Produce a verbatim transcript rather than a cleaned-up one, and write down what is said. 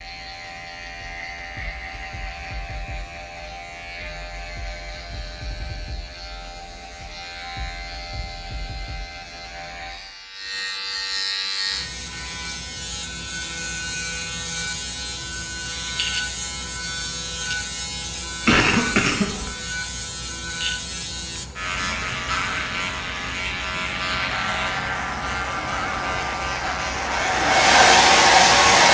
(no speech)